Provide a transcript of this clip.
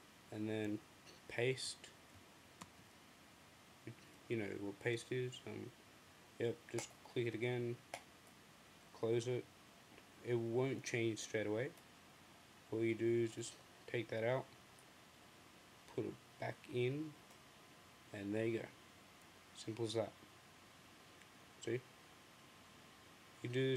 and then paste. You know what paste is. Yep, just click it again, close it. It won't change straight away. All you do is just take that out, put it back in, and there you go. Simple as that. See? You do